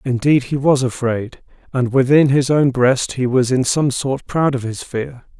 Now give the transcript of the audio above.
Indeed he was afraid, and within his own breast he was in some sort proud of his fear.